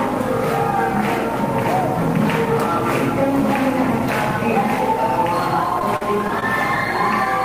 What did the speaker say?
(no speech)